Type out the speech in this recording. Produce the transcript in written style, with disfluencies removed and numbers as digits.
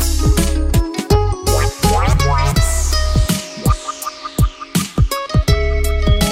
(no speech)